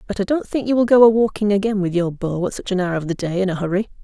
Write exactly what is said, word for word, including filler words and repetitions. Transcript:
But I don't think you will go a-walking again with your beau at such an hour of the day in a hurry.